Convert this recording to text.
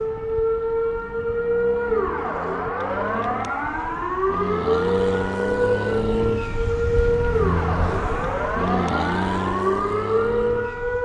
(no speech)